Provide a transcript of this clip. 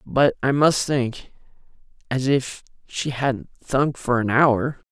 but I must think, as if she hadn't thunk for an hour.